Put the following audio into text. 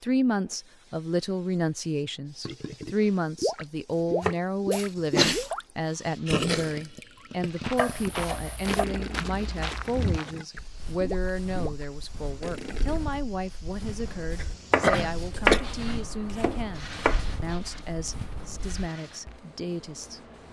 3 months of little renunciations, 3 months of the old narrow way of living, as at Norton Bury, and the poor people at Enderley might have full wages, whether or no there was full work. Tell my wife what has occurred. Say I will come to tea as soon as I can. Announced as schismatics, Deitists,